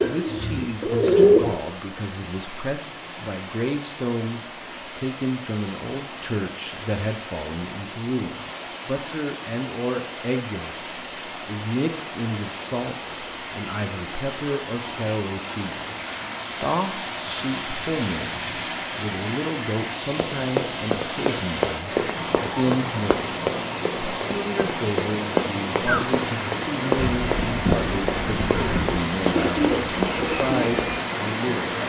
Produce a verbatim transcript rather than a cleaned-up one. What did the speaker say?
This cheese was so called because it was pressed by gravestones taken from an old church that had fallen into ruins. Butter and or egg yolk is mixed in with salt and either pepper or caraway seeds. Soft sheep whole milk with a little goat sometimes and occasionally skimmed milk. Peculiar flavor is used partly to the seasonings and partly to the flavor. Fried and grilled.